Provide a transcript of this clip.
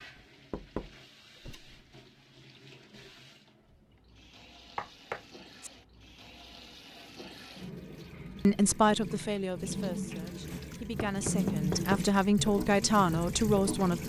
In spite of the failure of his first search, he began a second after having told Gaetano to roast one of